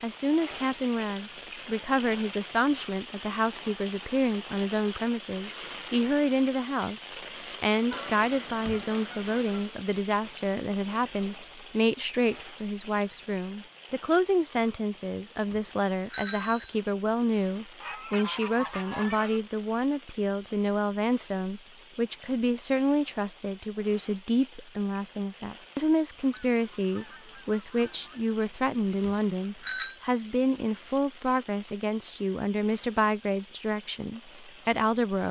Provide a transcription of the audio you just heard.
As soon as Captain Wragge recovered his astonishment at the housekeeper's appearance on his own premises, he hurried into the house, and, guided by his own forebodings of the disaster that had happened, made straight for his wife's room. The closing sentences of this letter, as the housekeeper well knew when she wrote them, embodied the one appeal to Noel Vanstone which could be certainly trusted to produce a deep and lasting effect. The infamous conspiracy with which you were threatened in London has been in full progress against you under Mr. Bygrave's direction at Aldborough.